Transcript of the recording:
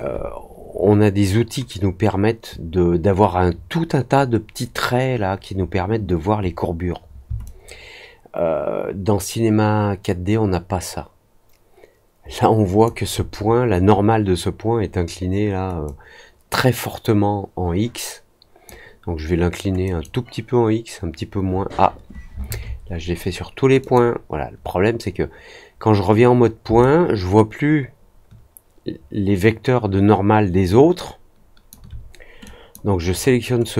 on a des outils qui nous permettent d'avoir tout un tas de petits traits là qui nous permettent de voir les courbures. Dans Cinema 4D, on n'a pas ça. Là, on voit que ce point, la normale de ce point est inclinée là très fortement en X. Donc je vais l'incliner un tout petit peu en X, un petit peu moins. Ah, là je l'ai fait sur tous les points. Voilà, le problème c'est que quand je reviens en mode point, je vois plus les vecteurs de normale des autres. Donc je sélectionne ce